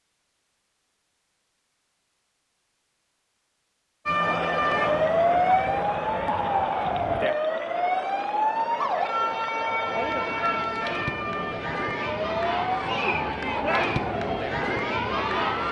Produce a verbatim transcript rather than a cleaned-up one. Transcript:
(no speech)